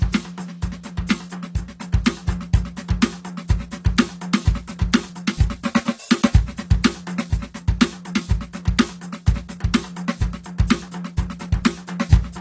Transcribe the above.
(no speech)